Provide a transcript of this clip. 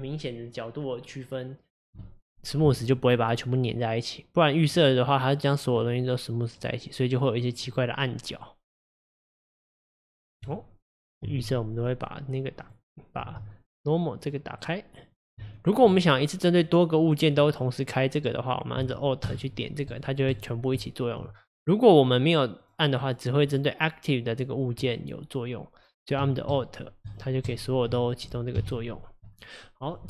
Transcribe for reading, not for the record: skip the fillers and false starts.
明显的角度的区分 ，smooth 就不会把它全部粘在一起，不然预设的话，它将所有东西都 smooth 在一起，所以就会有一些奇怪的暗角。哦，预设我们都会把那个把 normal 这个打开。如果我们想一次针对多个物件都同时开这个的话，我们按着 Alt 去点这个，它就会全部一起作用了。如果我们没有按的话，只会针对 active 的这个物件有作用，就按着 Alt， 它就可以所有都启动这个作用。好，